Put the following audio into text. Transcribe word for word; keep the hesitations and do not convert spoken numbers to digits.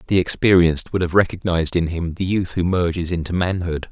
The experienced would have recognized in him the youth who merges into manhood.